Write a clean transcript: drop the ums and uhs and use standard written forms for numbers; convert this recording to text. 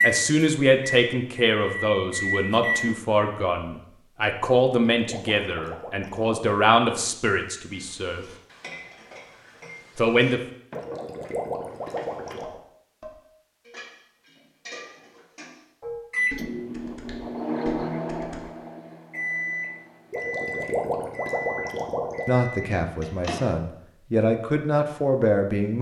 As soon as we had taken care of those who were not too far gone, I called the men together and caused a round of spirits to be served. So when the... Not the calf was my son, yet I could not forbear being